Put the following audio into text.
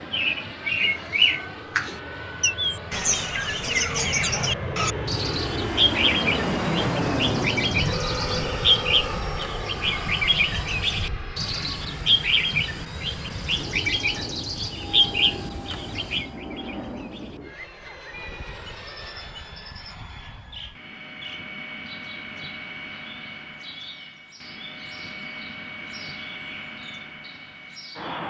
(no speech)